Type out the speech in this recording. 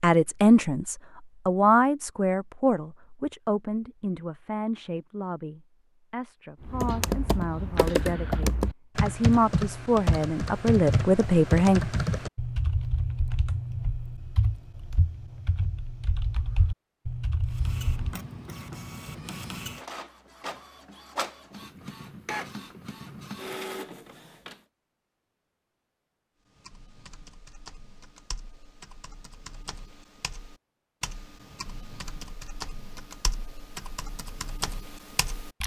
At its entrance, a wide square portal which opened into a fan-shaped lobby. Estra paused and smiled apologetically as he mopped his forehead and upper lip with a paper handkerchief.